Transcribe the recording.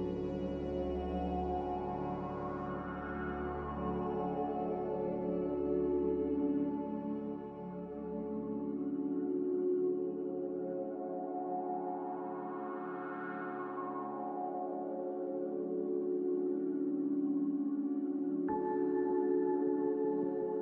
(no speech)